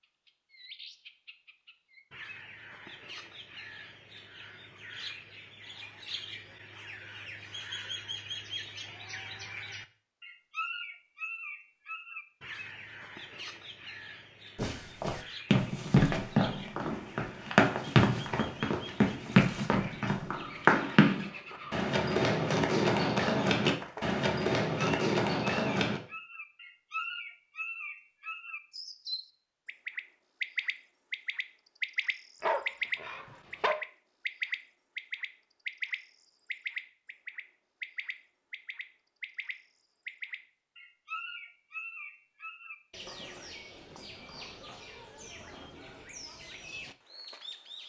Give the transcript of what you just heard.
(no speech)